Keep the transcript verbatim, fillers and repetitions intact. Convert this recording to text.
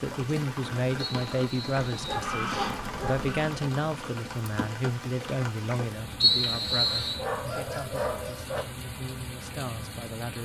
that the wind was made of my baby brother's kisses, but I began to love the little man who had lived only long enough to be our brother, and get up at breakfast and the moon and the stars by the ladder